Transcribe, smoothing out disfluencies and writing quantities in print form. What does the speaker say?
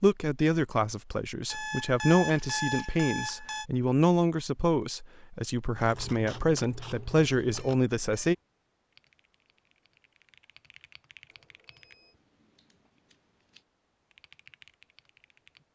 Look at the other class of pleasures, which have no antecedent pains, and you will no longer suppose, as you perhaps may at present, that pleasure is only the cessation